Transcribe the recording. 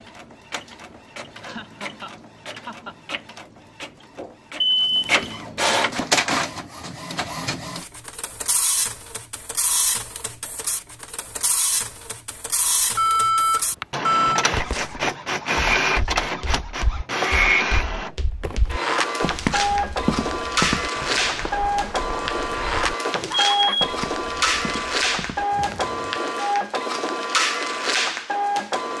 (no speech)